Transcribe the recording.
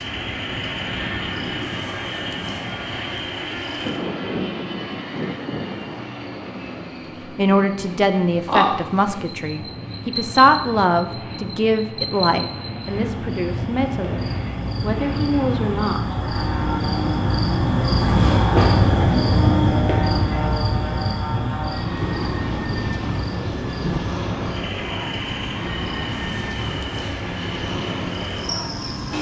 In order to deaden the effect of musketry, he besought love to give it life, and this produced Metelill, whether he knows or not.